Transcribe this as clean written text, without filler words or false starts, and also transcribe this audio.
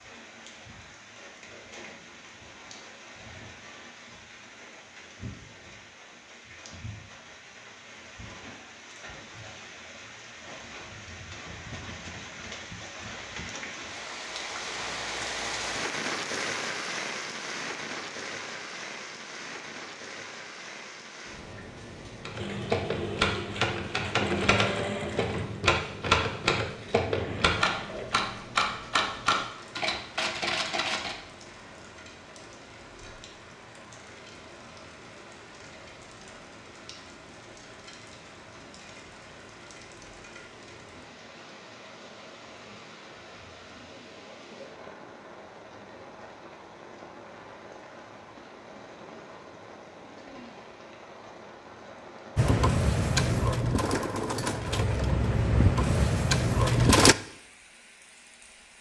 (no speech)